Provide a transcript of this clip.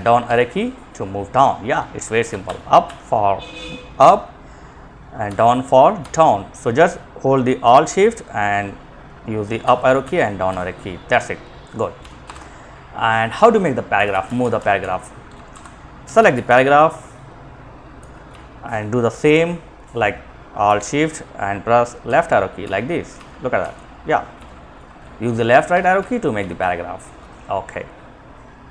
down arrow key to move down. Yeah, it's very simple. Up for up and down for down. So just hold the Alt Shift and use the up arrow key and down arrow key. That's it. Good. And how to make the paragraph, move the paragraph? Select the paragraph and do the same, like Alt Shift and press left arrow key like this. Look at that. Yeah, use the left right arrow key to make the paragraph. Okay.